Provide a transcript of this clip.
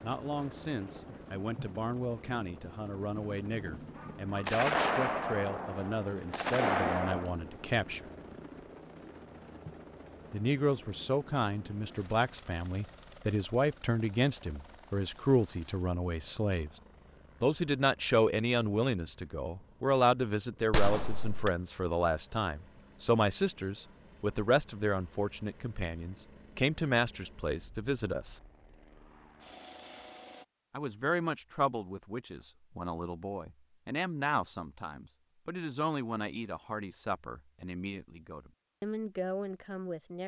Not long since, I went to Barnwell County to hunt a runaway nigger, and my dog struck trail of another instead of the one I wanted to capture. The negroes were so kind to Mr. Black's family that his wife turned against him for his cruelty to runaway slaves. Those who did not show any unwillingness to go were allowed to visit their relatives and friends for the last time. So my sisters, with the rest of their unfortunate companions, came to Master's place to visit us. I was very much troubled with witches when a little boy, and am now sometimes, but it is only when I eat a hearty supper and immediately go to bed. And go and come with Nick.